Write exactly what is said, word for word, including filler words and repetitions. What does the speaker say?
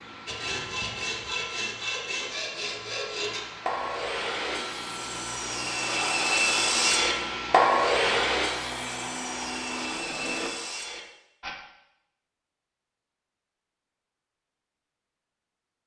(no speech)